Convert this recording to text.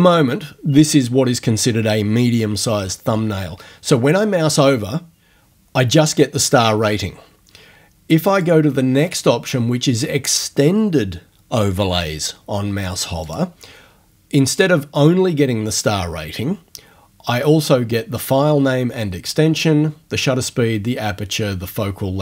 moment, this is what is considered a medium-sized thumbnail. So when I mouse over, I just get the star rating. If I go to the next option, which is extended overlays on mouse hover, instead of only getting the star rating, I also get the file name and extension, the shutter speed, the aperture, the focal length,